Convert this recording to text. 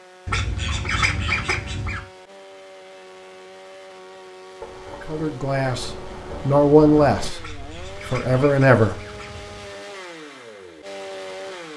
Colored glass, nor one less, forever and ever.